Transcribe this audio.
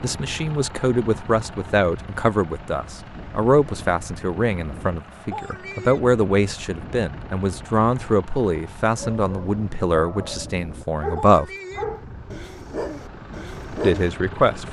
This machine was coated with rust without and covered with dust. A rope was fastened to a ring in the front of the figure, about where the waist should have been, and was drawn through a pulley fastened on the wooden pillar which sustained the flooring above. Did his request